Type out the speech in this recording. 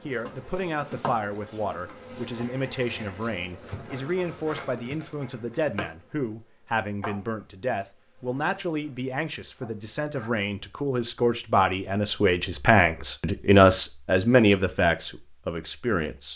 Here, the putting out the fire with water, which is an imitation of rain, is reinforced by the influence of the dead man, who, having been burnt to death, will naturally be anxious for the descent of rain to cool his scorched body and assuage his pangs. In us, as many of the facts of experience.